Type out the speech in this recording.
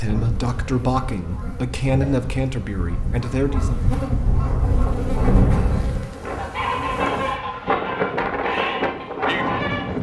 Tim, Dr. Bocking, the Canon of Canterbury, and their design.